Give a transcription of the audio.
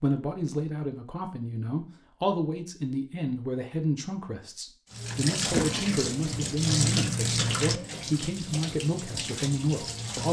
When a body's laid out in a coffin, you know, all the weight's in the end where the head and trunk rests. The next fellow chamber must have been in the unit, they said. He came to market Mocaster from the north.